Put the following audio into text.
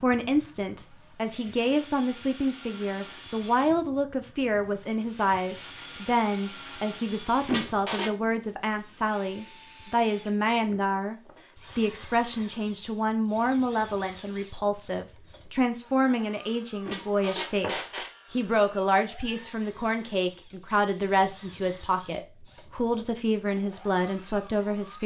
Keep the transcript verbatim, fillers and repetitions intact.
For an instant, as he gazed on the sleeping figure, the wild look of fear was in his eyes. Then, as he bethought himself of the words of Aunt Sally, "They is a man thar," the expression changed to one more malevolent and repulsive, transforming and aging the boyish face. He broke a large piece from the corn cake and crowded the rest into his pocket, cooled the fever in his blood, and swept over his